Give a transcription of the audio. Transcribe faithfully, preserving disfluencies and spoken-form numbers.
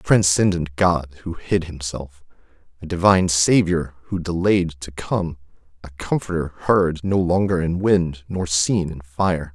transcendent God who hid himself, a divine Savior who delayed to come, a comforter heard no longer in wind nor seen in fire.